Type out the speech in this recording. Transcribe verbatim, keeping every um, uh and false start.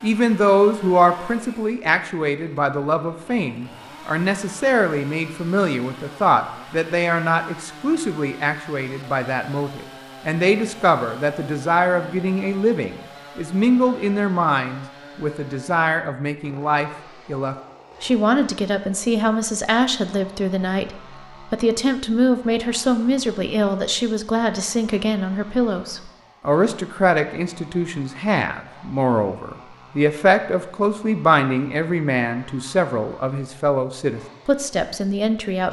Even those who are principally actuated by the love of fame are necessarily made familiar with the thought that they are not exclusively actuated by that motive, and they discover that the desire of getting a living is mingled in their minds with the desire of making life illustrious. She wanted to get up and see how Missus Ashe had lived through the night, but the attempt to move made her so miserably ill that she was glad to sink again on her pillows. Aristocratic institutions have, moreover, the effect of closely binding every man to several of his fellow citizens. Footsteps in the entry out